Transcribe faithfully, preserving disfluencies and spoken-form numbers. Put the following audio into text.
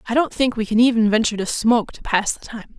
I don't think we can even venture to smoke to pass the time.